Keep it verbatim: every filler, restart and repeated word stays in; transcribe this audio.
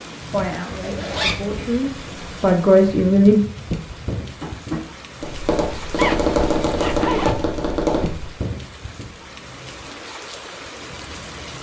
for an hour later, unfortunately. But guys, you really